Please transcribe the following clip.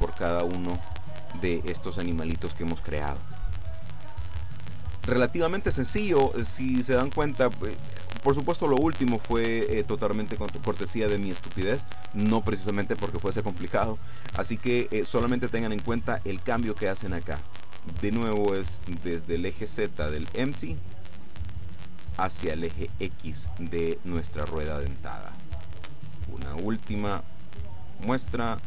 por cada uno de estos animalitos que hemos creado. Relativamente sencillo, si se dan cuenta. Por supuesto, lo último fue totalmente cortesía de mi estupidez, no precisamente porque fuese complicado. Así que solamente tengan en cuenta el cambio que hacen acá. De nuevo es desde el eje Z del empty hacia el eje X de nuestra rueda dentada. Una última muestra.